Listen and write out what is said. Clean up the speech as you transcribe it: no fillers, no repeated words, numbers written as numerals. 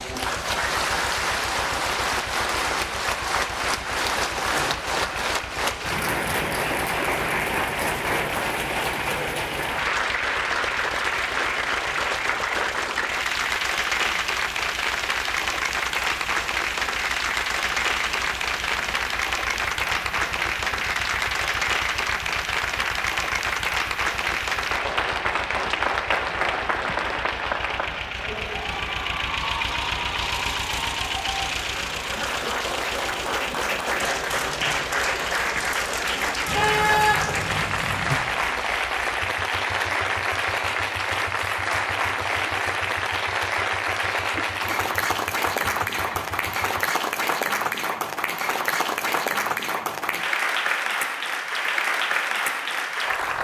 (no speech)